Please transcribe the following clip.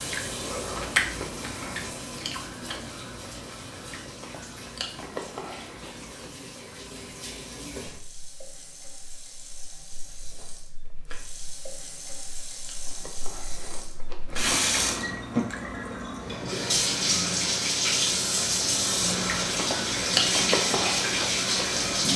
(no speech)